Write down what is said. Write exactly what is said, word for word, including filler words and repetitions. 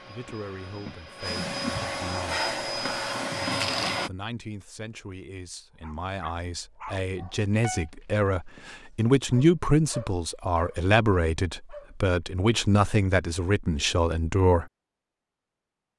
Literary hope and faith. The nineteenth century is, in my eyes, a Genesic era in which new principles are elaborated, but in which nothing that is written shall endure.